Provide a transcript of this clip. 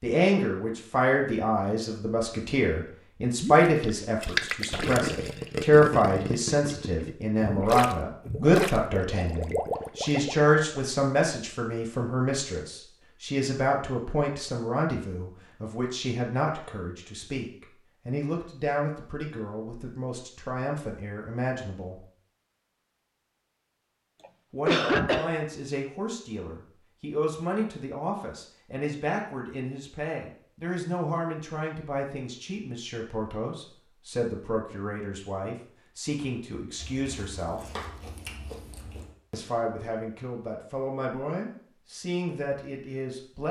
The anger which fired the eyes of the musketeer, in spite of his efforts to suppress it, terrified his sensitive inamorata. "Good," thought D'Artagnan. "She is charged with some message for me from her mistress. She is about to appoint some rendezvous of which she had not courage to speak." And he looked down at the pretty girl with the most triumphant air imaginable. One of our clients is a horse dealer. He owes money to the office and is backward in his pay. "There is no harm in trying to buy things cheap, Monsieur Porthos," said the procurator's wife, seeking to excuse herself. "Satisfied with having killed that fellow, my boy, seeing that it is